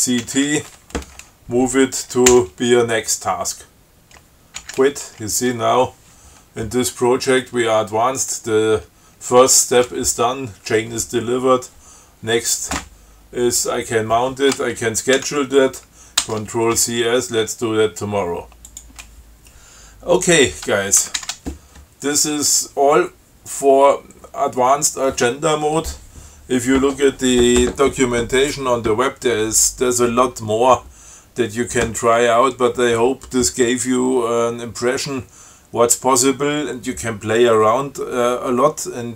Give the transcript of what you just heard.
CT, move it to be your next task. Quit. You see now in this project we are advanced. The first step is done, chain is delivered. Next is I can mount it, I can schedule that. Control CS, let's do that tomorrow. Okay guys, this is all for advanced agenda mode. If you look at the documentation on the web, there's a lot more that you can try out, but I hope this gave you an impression what's possible, and you can play around a lot and